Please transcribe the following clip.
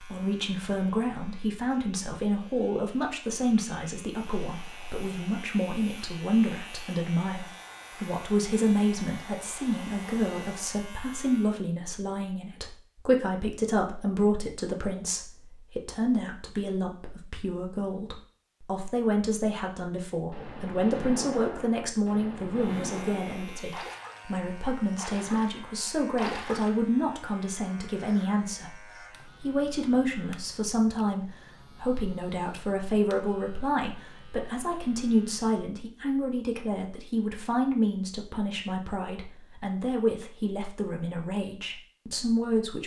On reaching firm ground, he found himself in a hall of much the same size as the upper one, but with much more in it to wonder at and admire. What was his amazement at seeing a girl of surpassing loveliness lying in it. Quickeye picked it up and brought it to the prince. It turned out to be a lump of pure gold. Off they went as they had done before, and when the prince awoke the next morning, the room was again empty. My repugnance to his magic was so great that I would not condescend to give any answer. He waited motionless for some time, hoping no doubt for a favourable reply, but as I continued silent, he angrily declared that he would find means to punish my pride, and therewith he left the room in a rage. Some words which